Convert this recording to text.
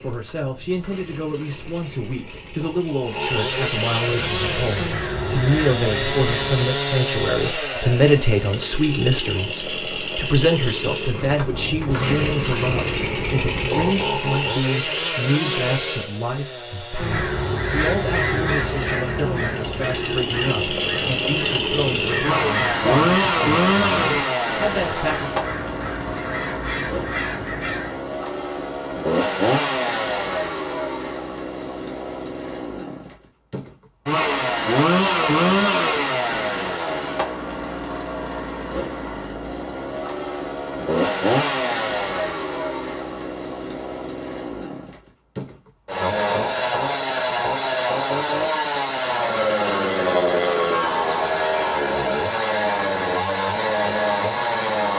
For herself, she intended to go at least once a week to the little old church half a mile away from her home, to kneel there before the sunlit sanctuary, to meditate on sweet mysteries, to present herself to that which she was yearning to love, if a drink might be new drafts of life and power. The old absolutist system of government was fast breaking up, and each was throwing the Had that fact.